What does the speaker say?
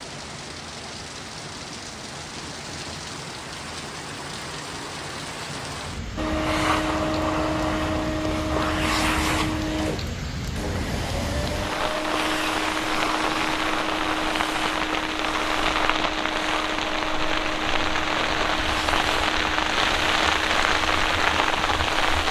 (no speech)